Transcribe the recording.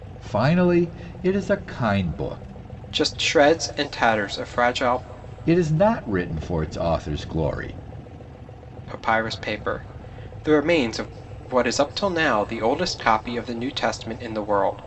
Finally, it is a kind book. Just shreds and tatters of fragile. It is not written for its author's glory. Papyrus paper. The remains of what is up till now the oldest copy of the New Testament in the world.